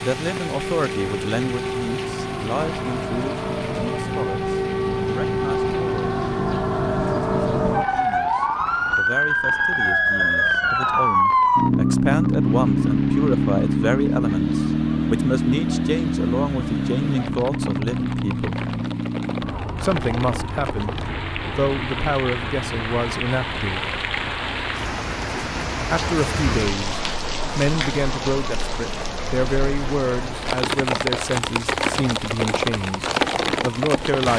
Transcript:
That living authority which language keeps lies in truth among scholars, recognize the very fastidious genius of its own, expand at once and purify its very elements, which must needs change along with the changing thoughts of living people. Something must happen, though the power of guessing was inactive. After a few days, men began to grow desperate. Their very words, as well as their senses, seemed to be in chains. Of North Carolina